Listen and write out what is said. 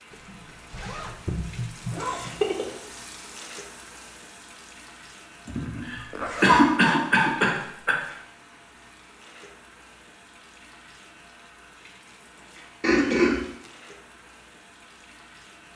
(no speech)